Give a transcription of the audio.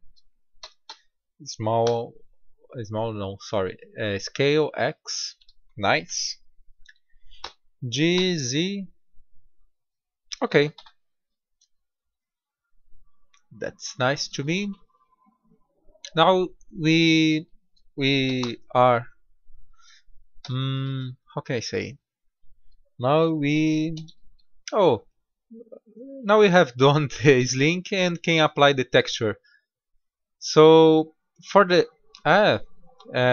scale X, nice. GZ, okay, that's nice to me. Now we are how can I say? Now we have done the link and can apply the texture. So for the